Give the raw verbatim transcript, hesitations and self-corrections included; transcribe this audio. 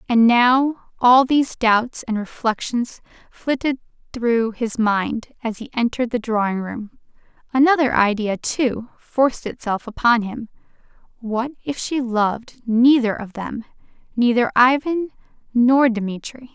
And now all these doubts and reflections flitted through his mind as he entered the drawing room. Another idea, too, forced itself upon him. What if she loved neither of them, neither Ivan nor Dmitri?